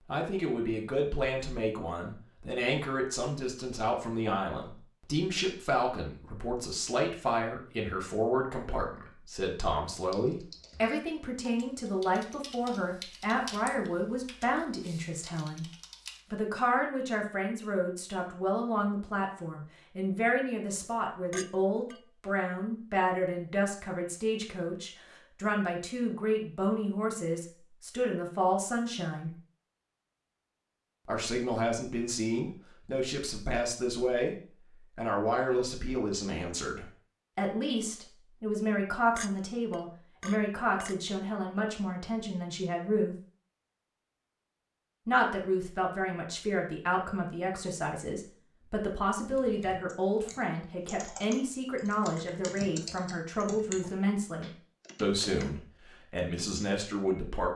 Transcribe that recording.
I think it would be a good plan to make one, then anchor it some distance out from the island. "Steamship Falcon reports a slight fire in her forward compartment," said Tom slowly. Everything pertaining to the life before her at Briarwood was bound to interest Helen. But the car in which our friends rode stopped well along the platform and very near the spot where the old, brown, battered, and dust-covered stagecoach, drawn by 2 great bony horses, stood in the fall sunshine. "Our signal hasn't been seen, no ships have passed this way, and our wireless appeal isn't answered." At least, it was Mary Cox on the table, and Mary Cox had shown Helen much more attention than she had Ruth. Not that Ruth felt very much fear of the outcome of the exercises, but the possibility that her old friend had kept any secret knowledge of the raid from her troubled Ruth immensely. So soon, and Mrs. Nestor would depart